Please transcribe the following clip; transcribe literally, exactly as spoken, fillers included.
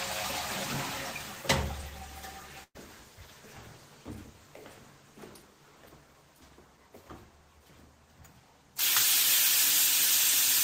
(no speech)